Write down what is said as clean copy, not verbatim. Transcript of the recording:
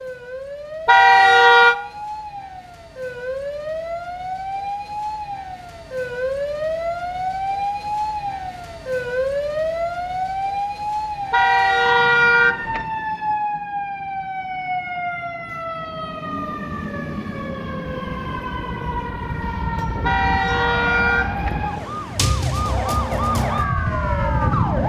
(no speech)